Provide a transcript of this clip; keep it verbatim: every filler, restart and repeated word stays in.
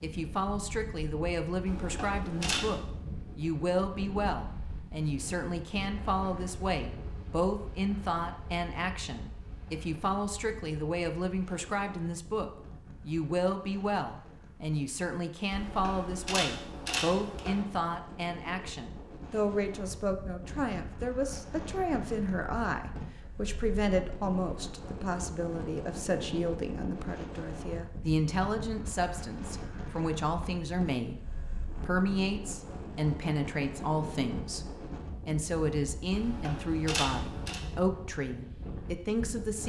If you follow strictly the way of living prescribed in this book, you will be well, and you certainly can follow this way, both in thought and action. If you follow strictly the way of living prescribed in this book, you will be well, and you certainly can follow this way, both in thought and action. Though Rachel spoke no triumph, there was a triumph in her eye, which prevented almost the possibility of such yielding on the part of Dorothea. The intelligent substance from which all things are made permeates and penetrates all things, and so it is in and through your body. Oak tree, it thinks of the sea.